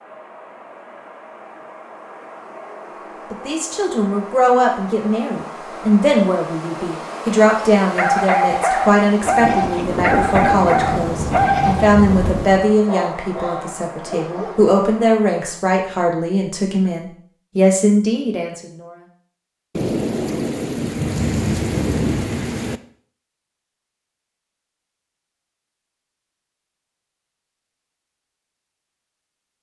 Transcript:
But these children will grow up and get married, and then where will you be? He dropped down into their midst quite unexpectedly the night before college closed, and found them with a bevy of young people at the supper table, who opened their ranks right heartily and took him in. "Yes, indeed," answered Nora.